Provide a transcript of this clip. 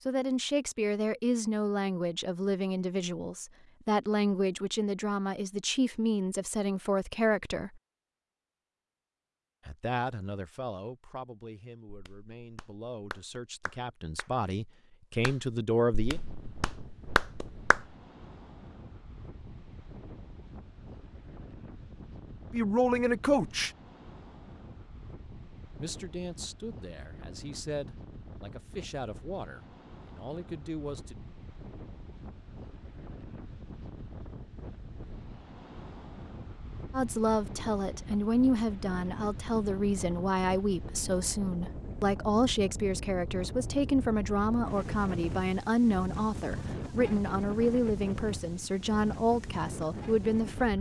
so that in Shakespeare there is no language of living individuals, that language which in the drama is the chief means of setting forth character. At that, another fellow, probably him who had remained below to search the captain's body, came to the door of the inn. Be rolling in a coach. Mr. Dance stood there, as he said, like a fish out of water, and all he could do was to... God's love, tell it, and when you have done, I'll tell the reason why I weep so soon. Like all Shakespeare's characters, was taken from a drama or comedy by an unknown author, written on a really living person, Sir John Oldcastle, who had been the friend